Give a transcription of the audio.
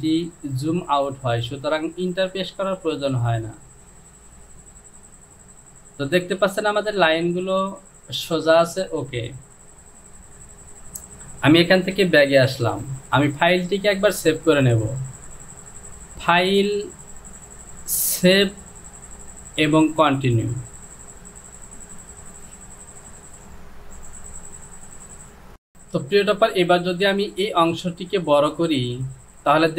Zoom out হয়, সুতরাং ইন্টারপেস করার প্রয়োজন হয় না। তো দেখতে পাচ্ছেন আমাদের লাইনগুলো সোজা আছে। ওকে, আমি এখান থেকে ব্যাগে আসলাম, আমি ফাইলটিকে একবার সেভ করে নেব। ফাইল, সেভ এবং কন্টিনিউ। তো প্রিয় টপার, এবার যদি আমি এই অংশটিকে বড় করি তাহলে